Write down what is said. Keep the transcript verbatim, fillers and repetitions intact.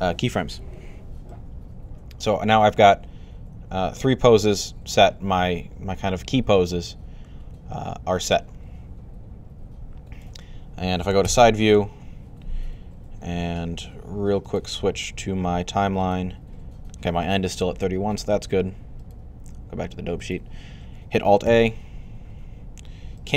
uh, keyframes. So now I've got uh, three poses set. My my kind of key poses uh, are set. And if I go to side view and real quick switch to my timeline, okay, my end is still at thirty-one, so that's good. Go back to the dope sheet. Hit Alt A.